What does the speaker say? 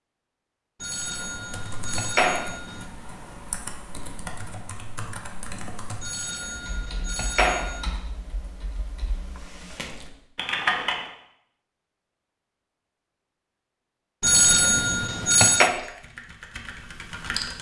(no speech)